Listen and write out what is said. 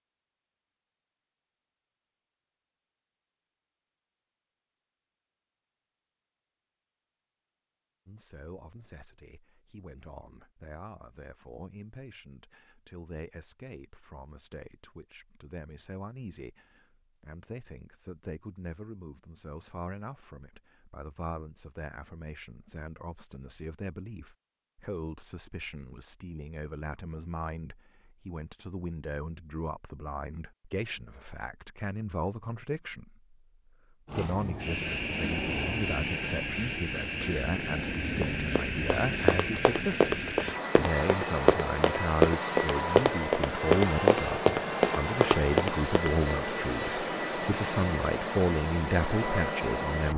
And so, of necessity, he went on. They are, therefore, impatient, till they escape from a state which to them is so uneasy, and they think that they could never remove themselves far enough from it, by the violence of their affirmations and obstinacy of their belief. Cold suspicion was stealing over Latimer's mind. He went to the window and drew up the blind. Negation of a fact can involve a contradiction. The non-existence of any being, without exception, is as clear and distinct an idea as its existence. Nay, in some time the cows stood knee-deep in tall meadow grass, under the shade of a group of walnut trees, with the sunlight falling in dappled patches on their